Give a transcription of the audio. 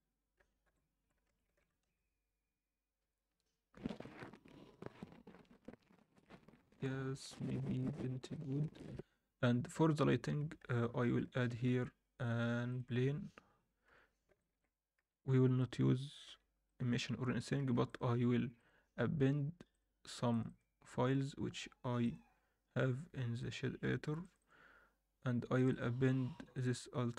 Yes, maybe painted wood. And for the lighting, I will add here an plane. We will not use emission or anything, but I will append some files which I have in the shade editor, and I will append this alt